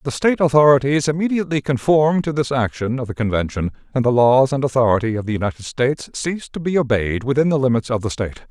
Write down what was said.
The state authorities immediately conformed to this action of the Convention, and the laws and authority of the United States ceased to be obeyed within the limits of the state.